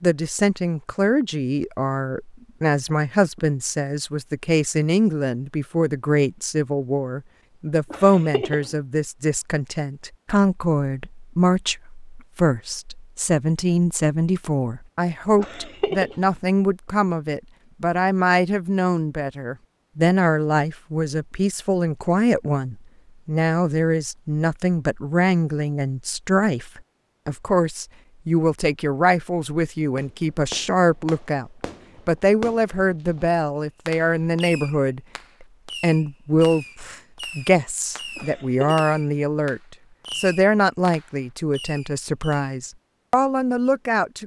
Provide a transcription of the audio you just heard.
The dissenting clergy are, as my husband says was the case in England before the Great Civil War, the fomenters of this discontent. Concord, March 1st, 1774. I hoped that nothing would come of it, but I might have known better. Then our life was a peaceful and quiet one. Now there is nothing but wrangling and strife. Of course, you will take your rifles with you and keep a sharp lookout, but they will have heard the bell if they are in the neighborhood, and will guess that we are on the alert, so they're not likely to attempt a surprise. All on the lookout to